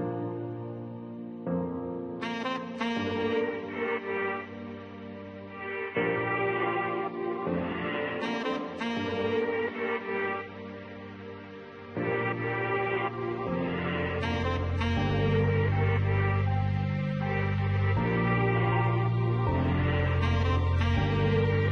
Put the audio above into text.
(no speech)